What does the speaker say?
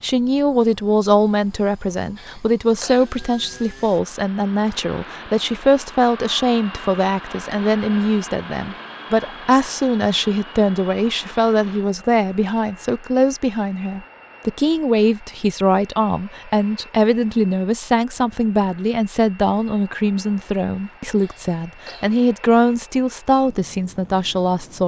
She knew what it was all meant to represent, but it was so pretentiously false and unnatural that she first felt ashamed for the actors and then amused at them. But as soon as she had turned away, she felt that he was there, behind, so close behind her. The king waved his right arm, and, evidently nervous, sang something badly and sat down on a crimson throne. He looked sad, and he had grown still stouter since Natásha last saw